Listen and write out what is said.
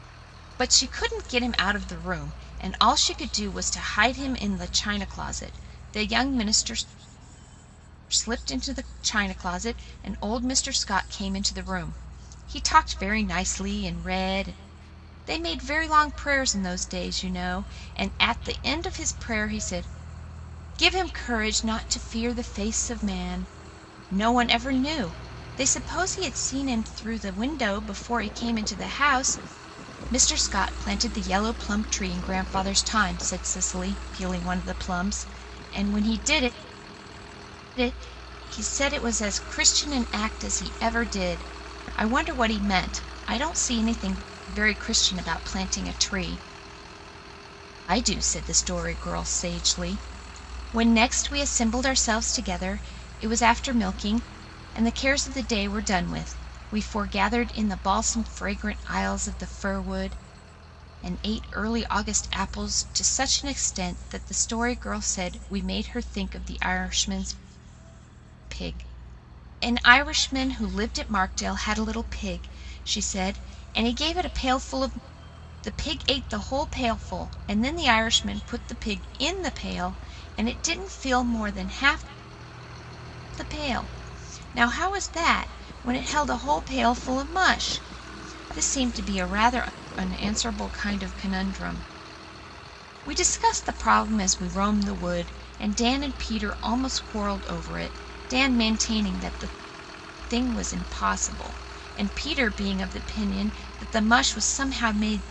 But she couldn't get him out of the room, and all she could do was to hide him in the china closet. The young minister slipped into the china closet, and old Mr. Scott came into the room. He talked very nicely, and read. They made very long prayers in those days, you know, and at the end of his prayer he said, "Give him courage not to fear the face of man." No one ever knew. They supposed he had seen him through the window before he came into the house. "Mr. Scott planted the yellow plum tree in Grandfather's time," said Cecily, peeling one of the plums, "and when he did it, he said it was as Christian an act as he ever did. I wonder what he meant. I don't see anything very Christian about planting a tree." "I do," said the Story Girl sagely. When next we assembled ourselves together, it was after milking, and the cares of the day were done with. We foregathered in the balsam-fragrant aisles of the fir-wood, and ate early August apples to such an extent that the Story Girl said we made her think of the Irishman's pig. "An Irishman who lived at Markdale had a little pig," she said, "and he gave it a pailful of. The pig ate the whole pailful, and then the Irishman put the pig in the pail, and it didn't fill more than half the pail. Now how was that, when it held a whole pail full of mush?" This seemed to be a rather unanswerable kind of conundrum. We discussed the problem as we roamed the wood, and Dan and Peter almost quarreled over it, Dan maintaining that the thing was impossible, and Peter being of the opinion that the mush was somehow made